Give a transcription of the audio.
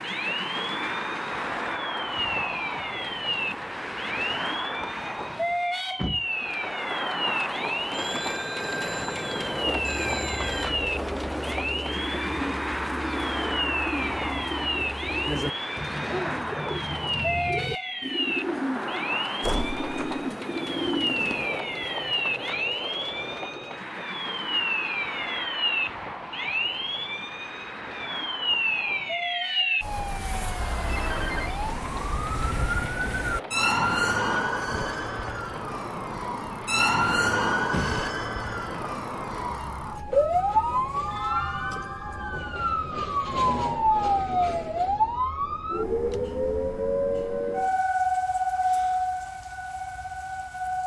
(no speech)